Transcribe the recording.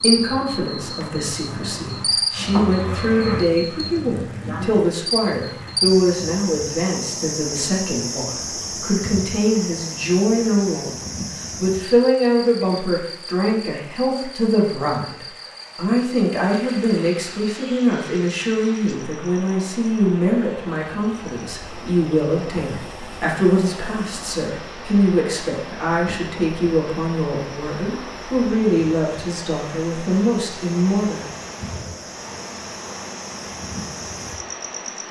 In confidence of this secrecy, she went through the day pretty well, till the squire, who was now advanced into the second part, could contain his joy no longer, but filling out a bumper, drank a health to the bride. I think I have been explicit enough in assuring you that when I see you merit my confidence, you will obtain it. After what is past, sir, can you expect I should take you upon your word? Who really loved his daughter with the most immortal